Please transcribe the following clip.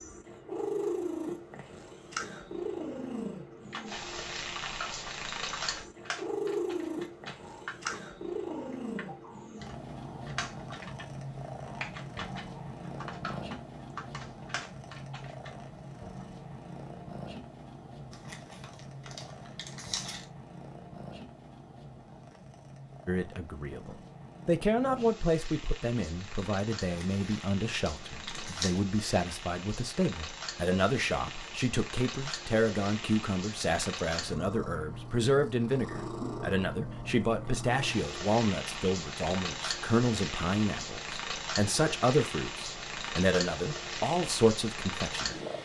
Agreeable. They care not what place we put them in, provided they may be under shelter. They would be satisfied with the stable. At another shop, she took capers, tarragon, cucumber, sassafras, and other herbs, preserved in vinegar. At another, she bought pistachios, walnuts, filberts, almonds, kernels of pineapples, and such other fruits. And at another, all sorts of confectionery.